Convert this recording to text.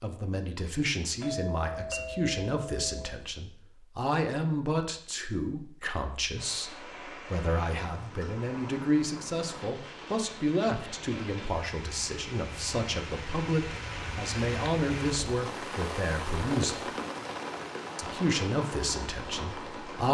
of the many deficiencies in my execution of this intention, I am but too conscious. Whether I have been in any degree successful must be left to the impartial decision of such of the public as may honor this work with their perusal. Execution of this intention